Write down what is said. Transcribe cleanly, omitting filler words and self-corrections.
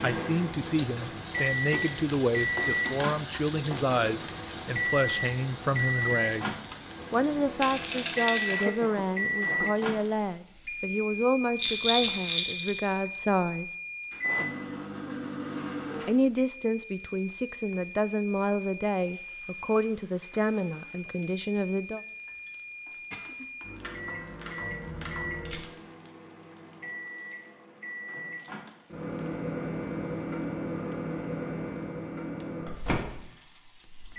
I seemed to see him, stand naked to the waist, his forearm shielding his eyes, and flesh hanging from him in rags. One of the fastest dogs that ever ran was Collier Lad, but he was almost a greyhound as regards size. Any distance between 6 and a dozen miles a day, according to the stamina and condition of the dog.